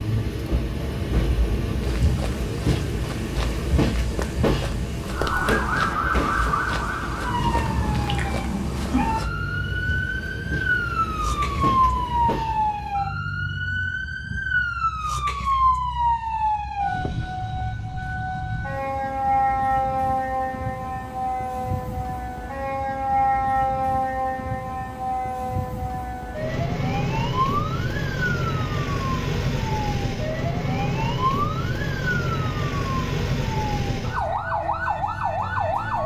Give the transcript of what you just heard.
(no speech)